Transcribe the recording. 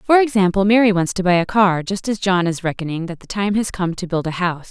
For example, Mary wants to buy a car just as John is reckoning that the time has come to build a house.